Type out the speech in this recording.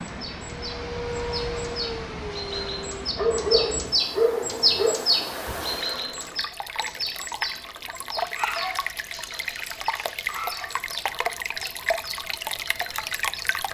(no speech)